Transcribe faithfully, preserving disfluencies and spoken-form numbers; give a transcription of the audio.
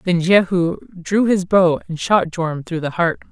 Then Jehu drew his bow and shot Joram through the heart.